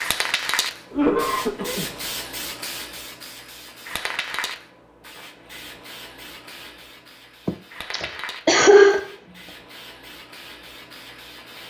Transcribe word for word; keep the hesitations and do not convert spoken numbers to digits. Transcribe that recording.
(no speech)